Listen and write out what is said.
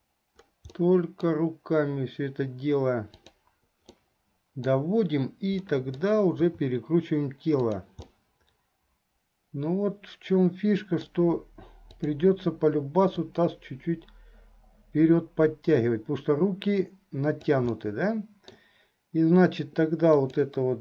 Только руками все это дело доводим, и тогда уже перекручиваем тело. Но вот в чем фишка, что придется по любасу таз чуть-чуть вперед подтягивать, потому что руки натянуты, да? И значит тогда вот это вот